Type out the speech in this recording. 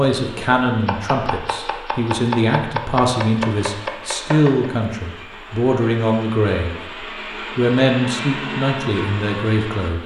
noise of cannon and trumpets, he was in the act of passing into this still country, bordering on the grave, where men sleep nightly in their grave clothes.